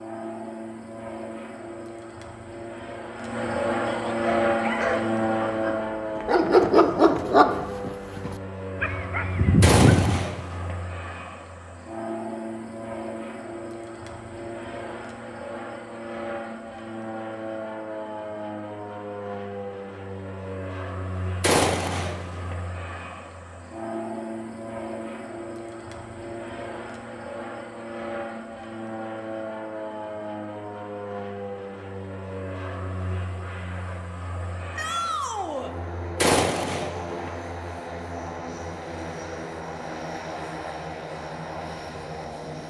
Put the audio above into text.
(no speech)